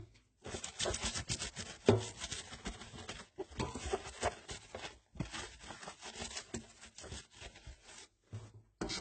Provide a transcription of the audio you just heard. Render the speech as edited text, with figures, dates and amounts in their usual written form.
(no speech)